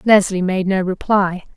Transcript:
Leslie made no reply.